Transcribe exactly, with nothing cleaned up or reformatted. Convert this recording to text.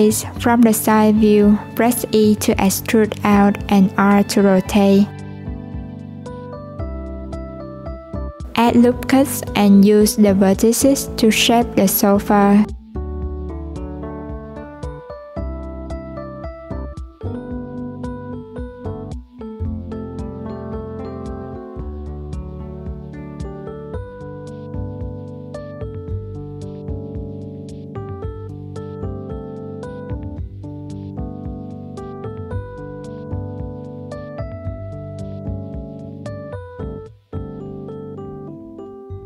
From the side view, press E to extrude out and R to rotate. Add loop cuts and use the vertices to shape the sofa.